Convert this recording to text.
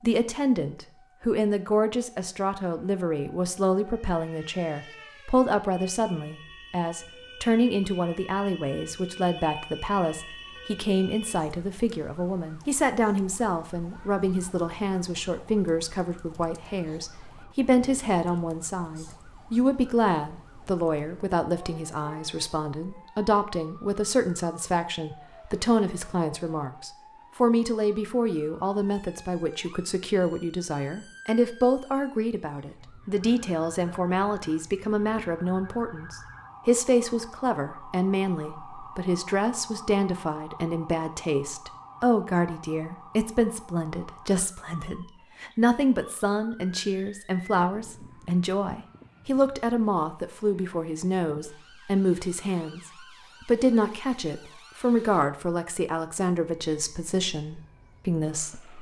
The attendant, who in the gorgeous Estrato livery was slowly propelling the chair, pulled up rather suddenly, as, turning into one of the alleyways which led back to the palace, he came in sight of the figure of a woman. He sat down himself, and rubbing his little hands with short fingers covered with white hairs, he bent his head on one side. "You would be glad," the lawyer, without lifting his eyes, responded, adopting, with a certain satisfaction, the tone of his client's remarks, "for me to lay before you all the methods by which you could secure what you desire? And if both are agreed about it, the details and formalities become a matter of no importance." His face was clever and manly, but his dress was dandified and in bad taste. "Oh, Guardy dear, it's been splendid, just splendid. Nothing but sun and cheers and flowers and joy." He looked at a moth that flew before his nose and moved his hands, but did not catch it from regard for Alexey Alexandrovitch's position. This